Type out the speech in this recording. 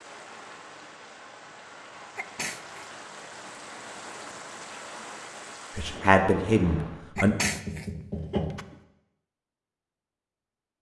It had been hidden.